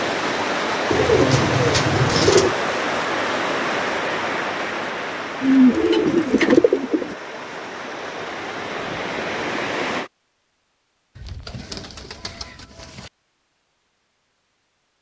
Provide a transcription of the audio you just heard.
(no speech)